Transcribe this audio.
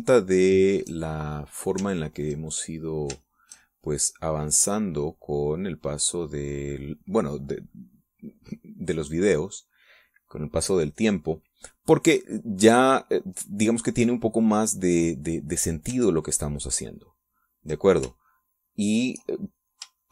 De la forma en la que hemos ido pues avanzando con el paso de los videos, con el paso del tiempo, porque ya digamos que tiene un poco más de sentido lo que estamos haciendo, ¿de acuerdo? Y